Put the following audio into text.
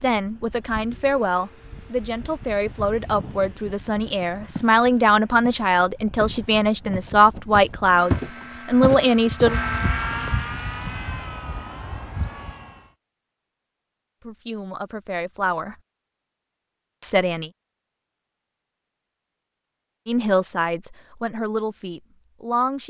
Then, with a kind farewell, the gentle fairy floated upward through the sunny air, smiling down upon the child until she vanished in the soft white clouds, and little Annie stood perfume of her fairy flower, said Annie. In hillsides went her little feet, long